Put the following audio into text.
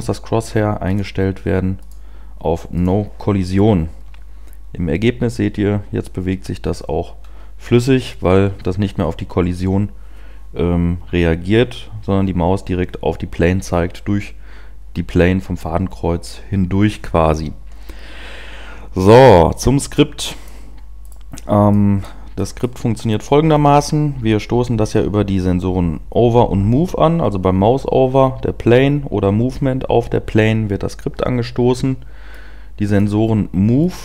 muss das Crosshair eingestellt werden auf No Kollision. Im Ergebnis seht ihr, jetzt bewegt sich das auch flüssig, weil das nicht mehr auf die Kollision reagiert, sondern die Maus direkt auf die Plane zeigt, durch die Plane vom Fadenkreuz hindurch quasi. So, zum Skript. Das Skript funktioniert folgendermaßen. Wir stoßen das ja über die Sensoren Over und Move an, also beim Mouse Over der Plane oder Movement auf der Plane wird das Skript angestoßen. Die Sensoren Move